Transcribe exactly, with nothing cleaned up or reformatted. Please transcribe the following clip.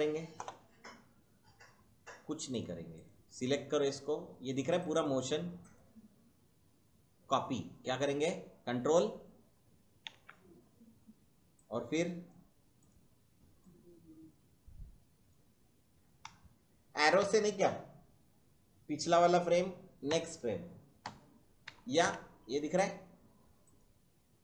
करेंगे, कुछ नहीं करेंगे। सिलेक्ट करो इसको, ये दिख रहा है पूरा मोशन, कॉपी। क्या करेंगे, कंट्रोल और फिर एरो से नहीं, क्या पिछला वाला फ्रेम, नेक्स्ट फ्रेम, या ये दिख रहा है